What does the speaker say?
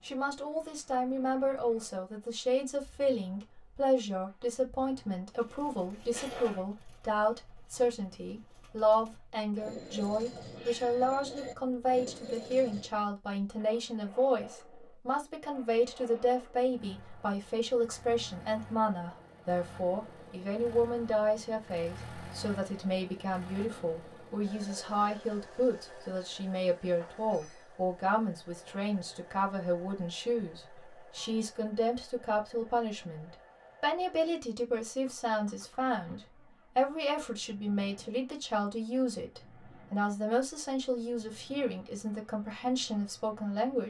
She must all this time remember also that the shades of feeling, pleasure, disappointment, approval, disapproval, doubt, certainty, love, anger, joy, which are largely conveyed to the hearing child by intonation of voice, must be conveyed to the deaf baby by facial expression and manner. Therefore, if any woman dyes her face so that it may become beautiful, or uses high-heeled boots so that she may appear tall, or garments with trains to cover her wooden shoes, she is condemned to capital punishment. If any ability to perceive sounds is found, every effort should be made to lead the child to use it, and as the most essential use of hearing is in the comprehension of spoken language,